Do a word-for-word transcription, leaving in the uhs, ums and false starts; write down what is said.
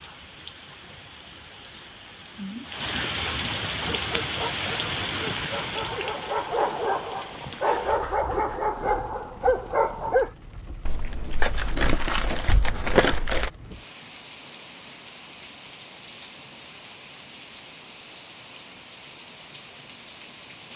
Mhm.